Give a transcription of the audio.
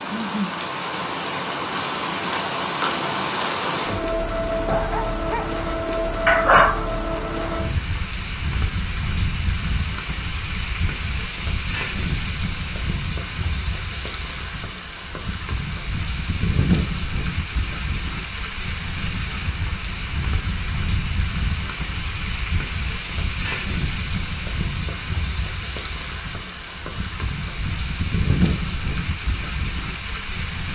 (no speech)